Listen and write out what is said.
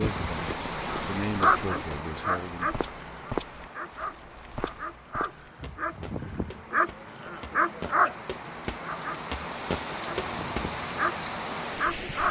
The name of Clifford is Holden.